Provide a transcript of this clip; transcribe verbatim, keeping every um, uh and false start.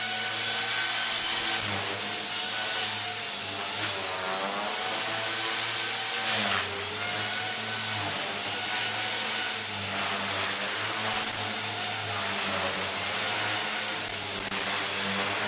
(no speech)